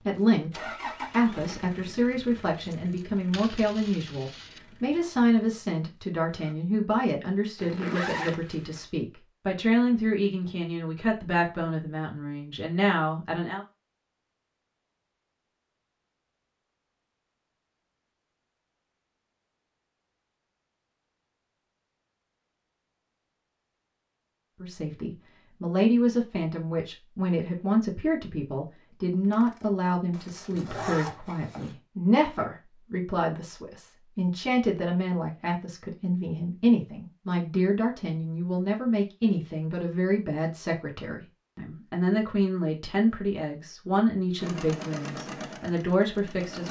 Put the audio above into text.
At length, Athos, after serious reflection and becoming more pale than usual, made a sign of assent to D'Artagnan, who by it understood he was at liberty to speak. By trailing through Egan Canyon, we cut the backbone of the mountain range, and now, at an altitude for safety. Milady was a phantom which, when it had once appeared to people, did not allow them to sleep very quietly. "Never," replied the Swiss, enchanted that a man like Athos could envy him anything. "My dear D'Artagnan, you will never make anything but a very bad secretary." And then the queen laid 10 pretty eggs, one in each of the big rooms, and the doors were fixed as